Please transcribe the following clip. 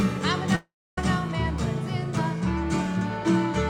(no speech)